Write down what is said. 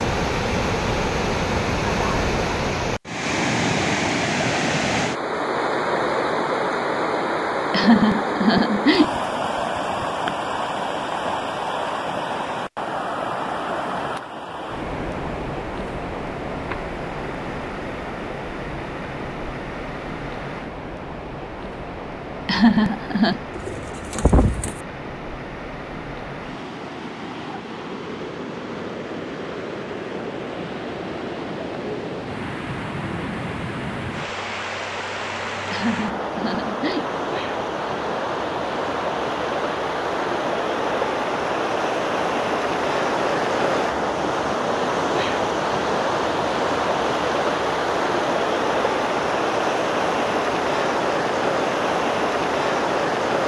(no speech)